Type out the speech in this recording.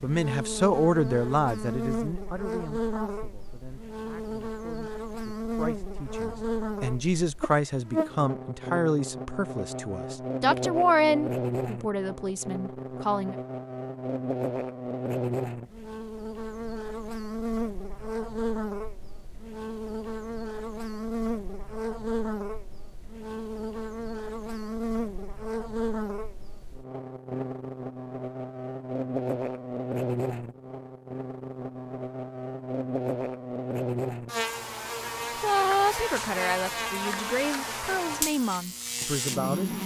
But men have so ordered their lives that it is utterly impossible for them to act in accordance with Christ's teachings, and Jesus Christ has become entirely superfluous to us. Dr. Warren, reported the policeman, calling it. The paper cutter I left for you engraved Pearl's name on. Papers about it?